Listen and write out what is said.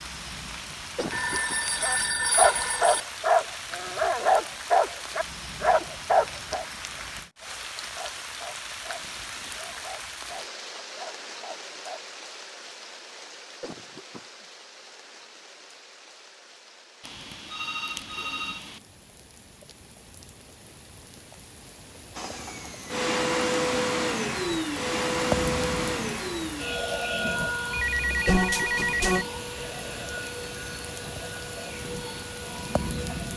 (no speech)